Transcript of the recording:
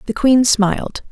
The queen smiled.